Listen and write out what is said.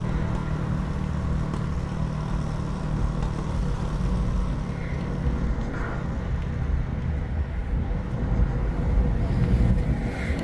(no speech)